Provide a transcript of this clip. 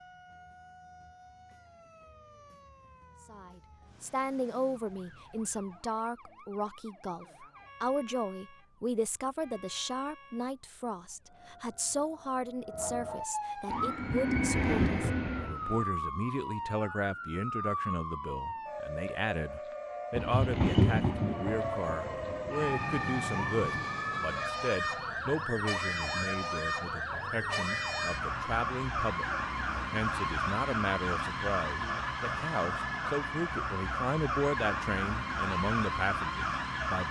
Standing over me in some dark, rocky gulf. Our joy, we discovered that the sharp night frost had so hardened its surface that it would support us. The reporters immediately telegraphed the introduction of the bill, and they added, it ought to be attached to the rear car where it could do some good, but instead, no provision is made there for the protection of the traveling public. Hence, it is not a matter of surprise that cows so frequently climb aboard that train and among the passengers. But